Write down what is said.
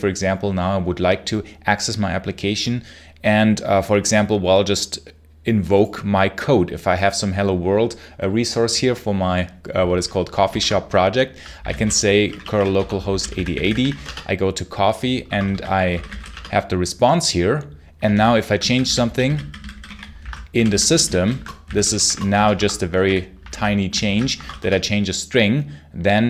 For example, now I would like to access my application and, for example, well, just invoke my code. If I have some Hello World resource here for my what is called coffee shop project, I can say curl localhost 8080. I go to coffee and I have the response here. And now if I change something in the system, this is now just a very tiny change that I change a string, then